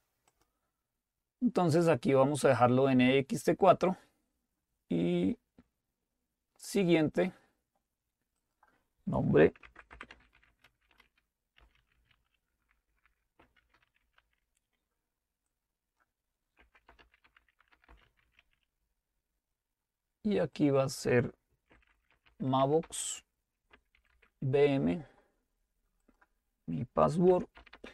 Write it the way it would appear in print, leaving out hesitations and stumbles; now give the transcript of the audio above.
Entonces aquí vamos a dejarlo en ext4 y siguiente, nombre, y aquí va a ser Mavox VM, mi password